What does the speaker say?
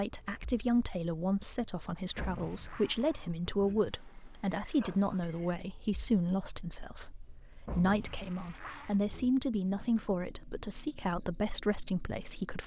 active young tailor once set off on his travels, which led him into a wood, and as he did not know the way, he soon lost himself. Night came on, and there seemed to be nothing for it but to seek out the best resting place he could